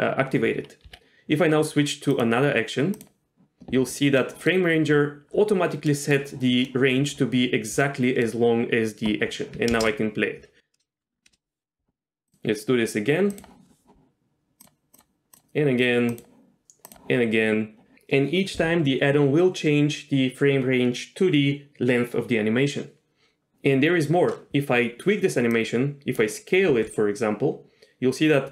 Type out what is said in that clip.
activated. If I now switch to another action, you'll see that Frame Ranger automatically set the range to be exactly as long as the action, and now I can play it. Let's do this again, and again, and again, and each time the add-on will change the frame range to the length of the animation. And there is more. If I tweak this animation, if I scale it, for example, you'll see that